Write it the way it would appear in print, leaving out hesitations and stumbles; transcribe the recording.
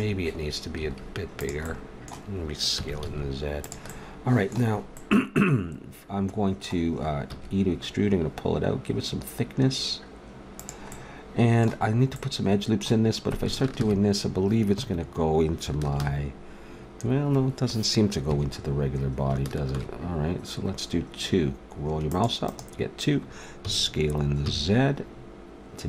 Maybe it needs to be a bit bigger. I'm going to scale it in the Z. Alright, now I'm going to E to extrude. I'm going to pull it out, give it some thickness. And I need to put some edge loops in this, but if I start doing this, I believe it's going to go into my... Well, no, it doesn't seem to go into the regular body, does it? Alright, so let's do 2. Roll your mouse up, get 2. Scale in the Z to